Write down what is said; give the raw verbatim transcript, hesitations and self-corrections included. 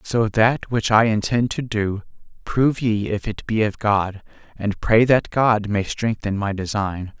So that which I intend to do, prove ye if it be of God, and pray that God may strengthen my design.